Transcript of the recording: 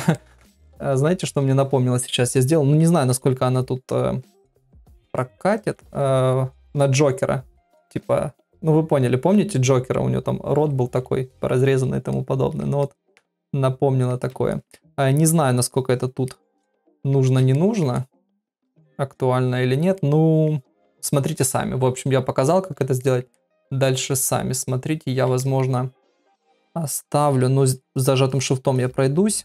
Знаете, что мне напомнило сейчас? Я сделал, ну не знаю, насколько она тут прокатит на Джокера. Типа, ну вы поняли, помните Джокера? У него там рот был такой разрезанный и тому подобное. Ну вот, напомнило такое. Не знаю, насколько это тут нужно, не нужно, актуально или нет. Ну, смотрите сами. В общем, я показал, как это сделать. Дальше сами смотрите. Я, возможно, оставлю, но с зажатым шифтом я пройдусь.